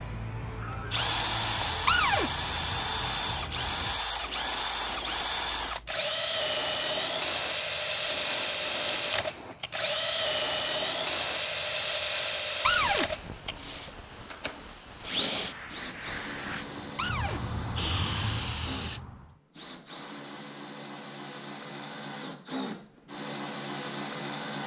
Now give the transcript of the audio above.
(no speech)